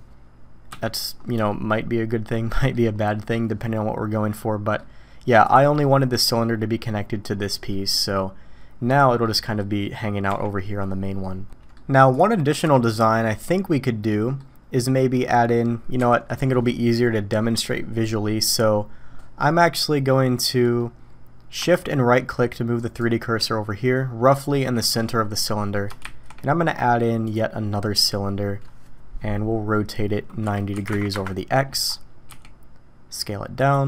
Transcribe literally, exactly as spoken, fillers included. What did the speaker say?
That's, you know, might be a good thing, might be a bad thing, depending on what we're going for. But yeah, I only wanted the cylinder to be connected to this piece, so now it'll just kind of be hanging out over here on the main one. Now, one additional design I think we could do is maybe add in, you know what, I think it'll be easier to demonstrate visually, so I'm actually going to shift and right click to move the three D cursor over here, roughly in the center of the cylinder. And I'm going to add in yet another cylinder, and we'll rotate it ninety degrees over the X, scale it down.